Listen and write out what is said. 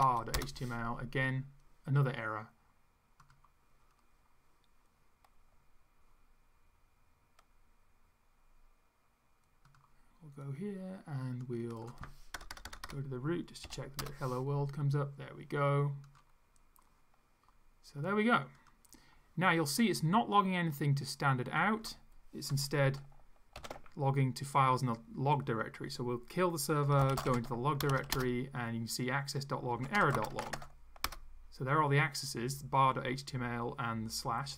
star.html, again another error. We'll go here and we'll go to the root just to check that hello world comes up. There we go. So there we go. Now you'll see it's not logging anything to standard out, it's instead logging to files in the log directory. So we'll kill the server, go into the log directory, and you can see access.log and error.log. So there are all the accesses, the bar.html and the slash,